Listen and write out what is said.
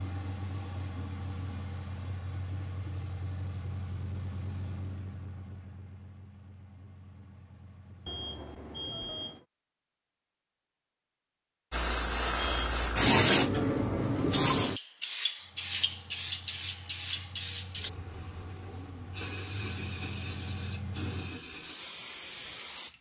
(no speech)